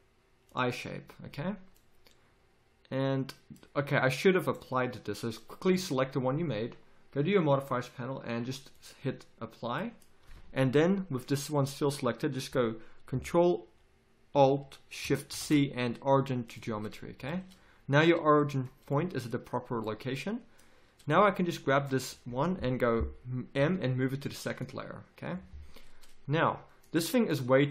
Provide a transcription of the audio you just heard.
eye shape, okay? And, okay, I should have applied this. So quickly select the one you made, go to your modifiers panel and just hit apply. And then with this one still selected, just go Control Alt Shift C and origin to geometry, okay? Now your origin point is at the proper location. Now I can just grab this one and go M and move it to the second layer, okay? Now, this thing is way